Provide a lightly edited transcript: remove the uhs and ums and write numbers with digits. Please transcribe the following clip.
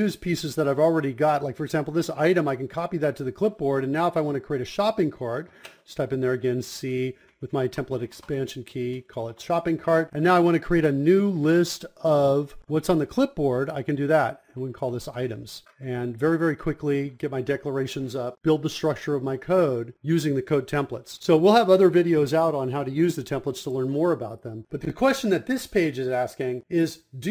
use pieces that I've already got. Like for example, this item, I can copy that to the clipboard. And now if I want to create a shopping cart, just type in there again, C with my template expansion key, call it shopping cart. And now I want to create a new list of what's on the clipboard. I can do that. And we can call this items. And very, very quickly get my declarations up, build the structure of my code using the code templates. So we'll have other videos out on how to use the templates to learn more about them. But the question that this page is asking is, do